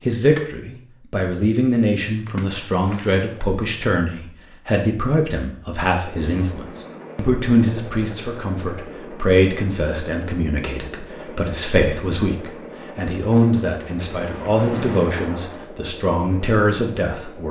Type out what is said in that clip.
His victory, by relieving the nation from the strong dread of Popish tyranny, had deprived him of half his influence. He importuned his priests for comfort, prayed, confessed, and communicated, but his faith was weak, and he owned that, in spite of all his devotions, the strong terrors of death were